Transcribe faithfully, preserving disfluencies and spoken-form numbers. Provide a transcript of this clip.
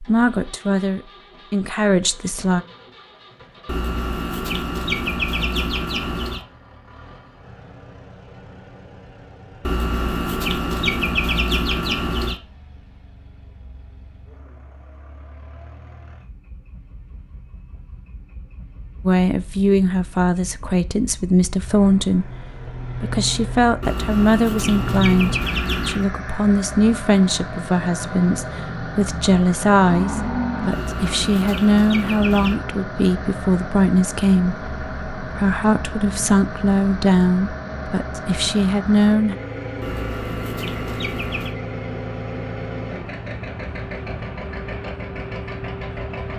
Margaret rather encouraged this luck. Way of viewing her father's acquaintance with Mister Thornton, because she felt that her mother was inclined to look upon this new friendship of her husband's with jealous eyes. But if she had known how long it would be before the brightness came, her heart would have sunk low down. But if she had known